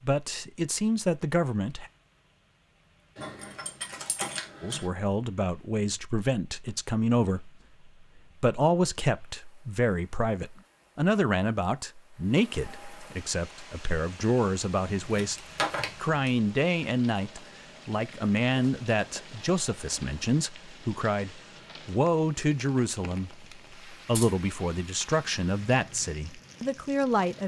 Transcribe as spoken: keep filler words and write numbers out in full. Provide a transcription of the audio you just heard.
But it seems that the government were held about ways to prevent its coming over, but all was kept very private. Another ran about naked, except a pair of drawers about his waist, crying day and night, like a man that Josephus mentions, who cried, "Woe to Jerusalem," a little before the destruction of that city. The clear light of